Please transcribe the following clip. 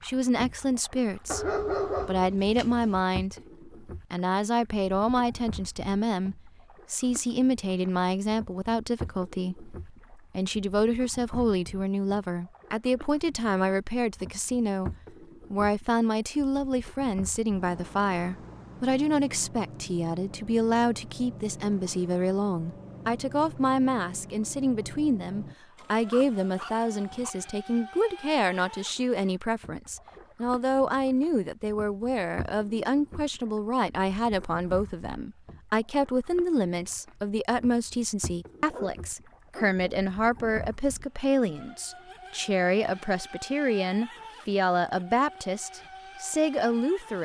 She was in excellent spirits, but I had made up my mind, and as I paid all my attentions to M.M., Cece imitated my example without difficulty, and she devoted herself wholly to her new lover. At the appointed time I repaired to the casino, where I found my 2 lovely friends sitting by the fire. But I do not expect, he added, to be allowed to keep this embassy very long. I took off my mask, and sitting between them, I gave them 1,000 kisses, taking good care not to shew any preference. And although I knew that they were aware of the unquestionable right I had upon both of them, I kept within the limits of the utmost decency. Catholics, Kermit and Harper Episcopalians, Cherry a Presbyterian, Fiala a Baptist, Sig a Lutheran,